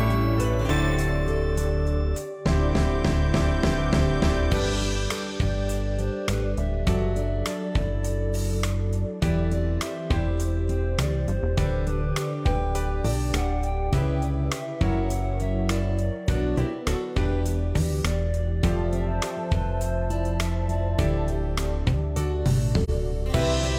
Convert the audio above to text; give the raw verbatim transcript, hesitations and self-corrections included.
(no speech)